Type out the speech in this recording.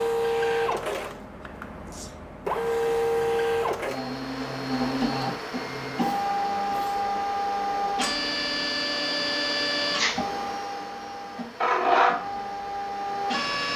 (no speech)